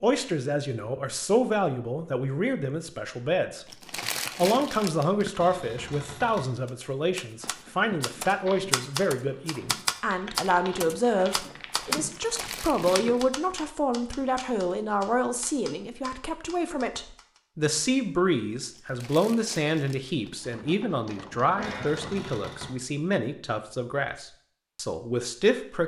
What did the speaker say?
Oysters, as you know, are so valuable that we reared them in special beds. Along comes the hungry starfish with thousands of its relations, finding the fat oysters very good eating. And, allow me to observe, it is just probable you would not have fallen through that hole in our royal ceiling if you had kept away from it. The sea breeze has blown the sand into heaps, and even on these dry, thirsty hillocks we see many tufts of grass. So, with stiff,